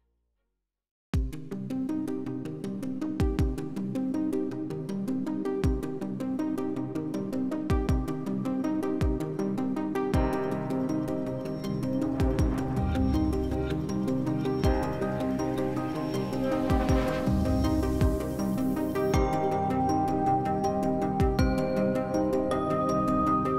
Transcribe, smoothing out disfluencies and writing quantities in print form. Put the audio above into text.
(no speech)